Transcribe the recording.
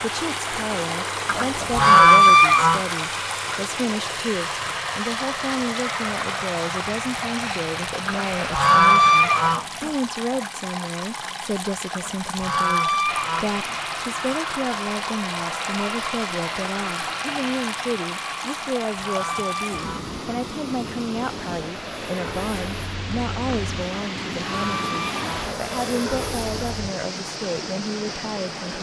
The chief's tower, once built in the Willoughby study, was finished too, and the whole family looking at the doors a dozen times a day with admiring exclamation. "I once read somewhere," said Jessica sentimentally, "that 'tis better to have loved and lost than never to have loved at all. Even you and Kitty, you three as will still be, can attend my coming out party in a barn not always belonging to the Hamiltons, but had been built by a governor of the state when he retired from